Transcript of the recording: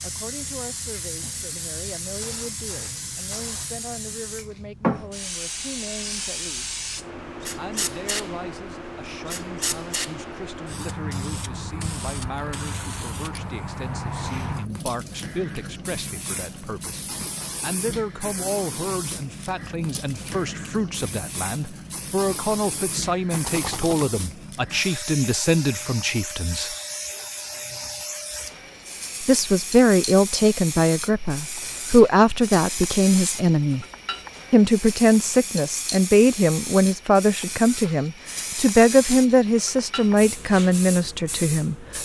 According to our survey, said Harry, 1 million would do it. 1 million spent on the river would make Napoleon worth 2 millions at least. And there rises a shining palace whose crystal glittering roof is seen by mariners who traverse the extensive sea in barks built expressly for that purpose. And thither come all herds and fatlings and first fruits of that land, for O'Connell Fitzsimon takes toll of them, a chieftain descended from chieftains. This was very ill taken by Agrippa, who after that became his enemy. Him to pretend sickness, and bade him, when his father should come to him, to beg of him that his sister might come and minister to him,